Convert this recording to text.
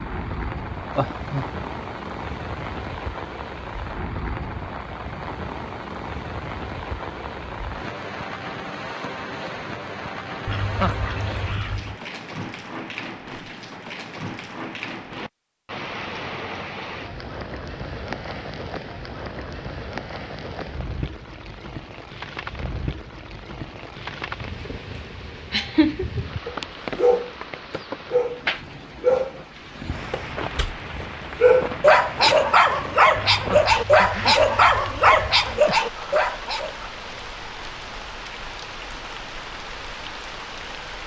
(no speech)